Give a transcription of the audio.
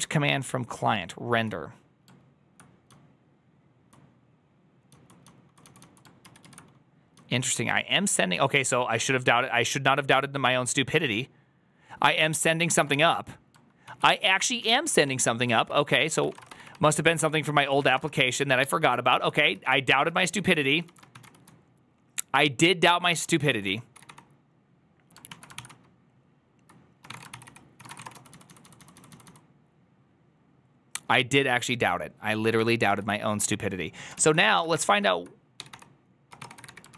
command from client, render. Interesting. I am sending... Okay, so I should not have doubted my own stupidity. I am sending something up. I actually am sending something up. Okay, so must have been something from my old application that I forgot about. Okay, I doubted my stupidity. I did doubt my stupidity. I did actually doubt it. I literally doubted my own stupidity. So now let's find out...